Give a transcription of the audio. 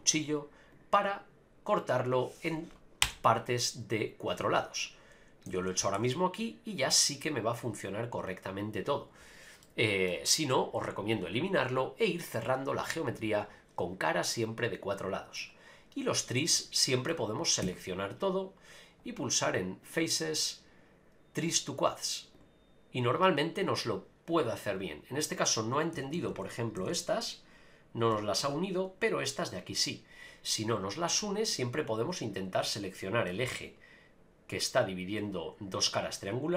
cuchillo para cortarlo en partes de 4 lados. Yo lo he hecho ahora mismo aquí y ya sí que me va a funcionar correctamente todo. Si no, os recomiendo eliminarlo e ir cerrando la geometría con cara siempre de 4 lados. Y los trees siempre podemos seleccionar todo y pulsar en Faces, Trees to Quads. Y normalmente nos lo puede hacer bien. En este caso no ha entendido, por ejemplo, estas, no nos las ha unido, pero estas de aquí sí. Si no nos las une, siempre podemos intentar seleccionar el eje que está dividiendo dos caras triangulares